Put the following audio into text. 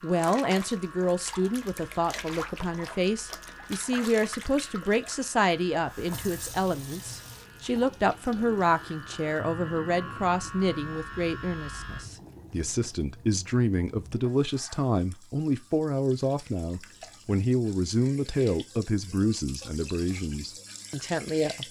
"Well," answered the girl student with a thoughtful look upon her face, "you see, we are supposed to break society up into its elements." She looked up from her rocking chair over her Red Cross knitting with great earnestness. "The assistant is dreaming of the delicious time, only 4 hours off now, when he will resume the tale of his bruises and abrasions." Intently